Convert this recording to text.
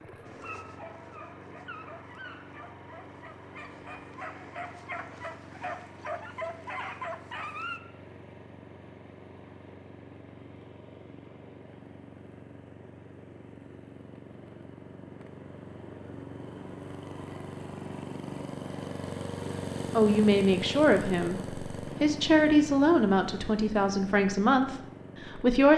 Oh, you may make sure of him. His charities alone amount to 20,000 francs a month. With yours